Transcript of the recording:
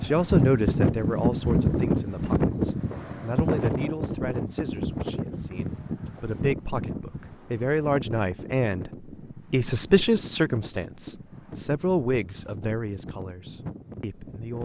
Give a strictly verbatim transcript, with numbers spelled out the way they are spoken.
She also noticed that there were all sorts of things in the pockets. Not only the needles, thread, and scissors which she had seen, but a big pocketbook, a very large knife, and a suspicious circumstance, several wigs of various colors. In the old